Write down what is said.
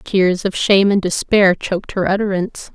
Tears of shame and despair choked her utterance.